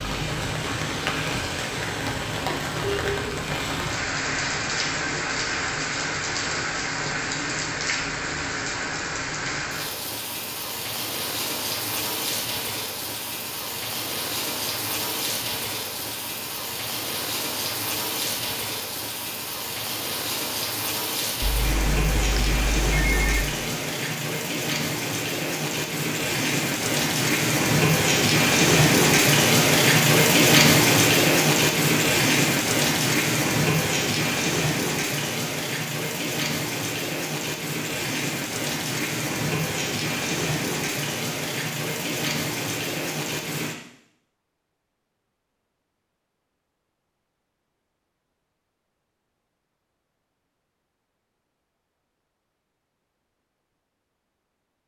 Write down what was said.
(no speech)